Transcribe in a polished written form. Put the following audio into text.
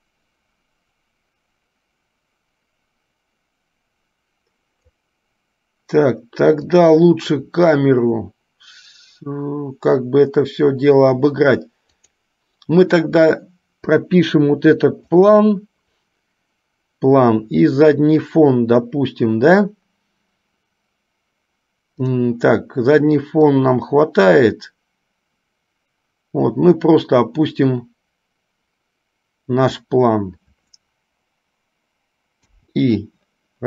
Так, тогда лучше камеру, как бы это все дело обыграть. Мы тогда пропишем вот этот план и задний фон, допустим, да? Так, задний фон нам хватает. Вот, мы просто опустим наш план. И